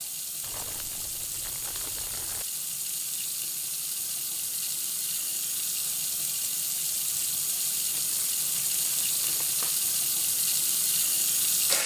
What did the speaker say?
(no speech)